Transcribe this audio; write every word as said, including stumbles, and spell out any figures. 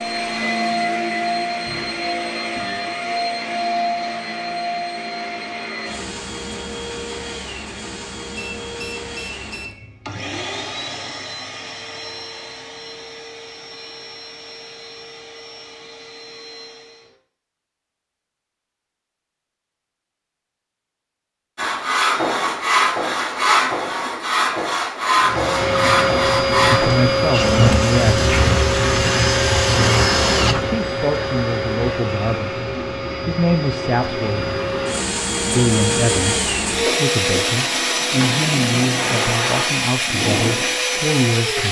His name was Southward William Evans, was a baker, and he and me have been walking out together four years